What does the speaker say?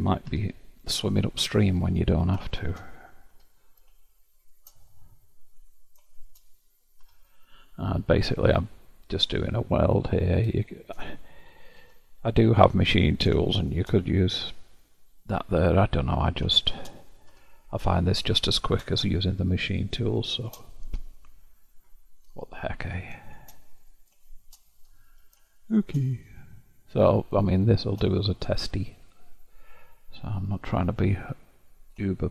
Might be swimming upstream when you don't have to. And basically I'm just doing a weld here. I do have machine tools and you could use that there. I don't know, I find this just as quick as using the machine tools, so what the heck, eh? Okay. So, I mean, this will do as a testy. So I'm not trying to be uber